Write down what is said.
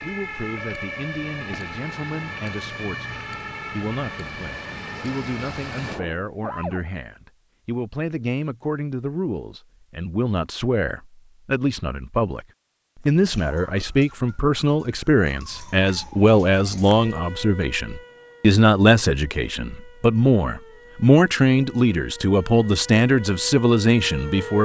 We will prove that the Indian is a gentleman and a sportsman. He will not complain. He will do nothing unfair or underhand. He will play the game according to the rules, and will not swear, at least not in public. In this matter I speak from personal experience as well as long observation. It is not less education, but more trained leaders to uphold the standards of civilization before